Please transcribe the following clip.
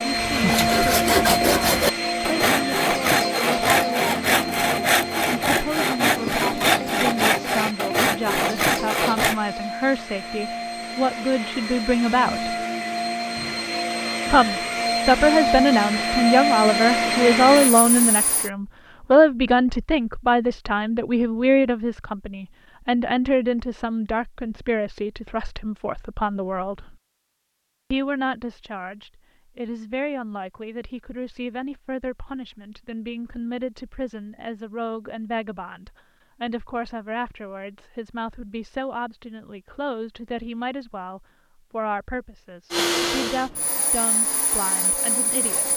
Compromising her safety, what good should we bring about? Come, supper has been announced, and young Oliver, who is all alone in the next room, will have begun to think by this time that we have wearied of his company, and entered into some dark conspiracy to thrust him forth upon the world. If he were not discharged, it is very unlikely that he could receive any further punishment than being committed to prison as a rogue and vagabond, and of course ever afterwards his mouth would be so obstinately closed that he might as well, for our purposes, be deaf, dumb, blind, and an idiot.